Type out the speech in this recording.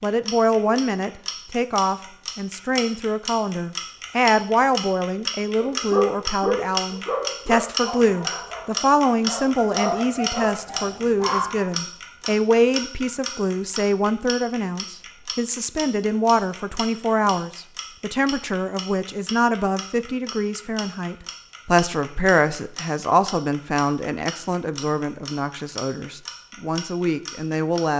Let it boil 1 minute, take off, and strain through a colander. Add, while boiling, a little glue or powdered alum. Test for glue. The following simple and easy test for glue is given. A weighed piece of glue, say 1/3 of an ounce, is suspended in water for 24 hours, the temperature of which is not above 50 degrees Fahrenheit. Plaster of Paris has also been found an excellent absorbent of noxious odors. Once a week, and they will last